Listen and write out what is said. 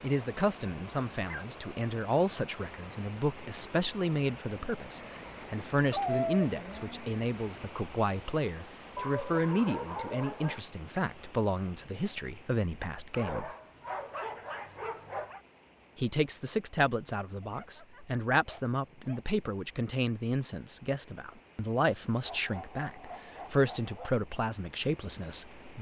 It is the custom in some families to enter all such records in a book especially made for the purpose, and furnished with an index which enables the Kokwai player to refer immediately to any interesting fact belonging to the history of any past game. He takes the 6 tablets out of the box and wraps them up in the paper which contained the incense guessed about. The life must shrink back, first into protoplasmic shapelessness,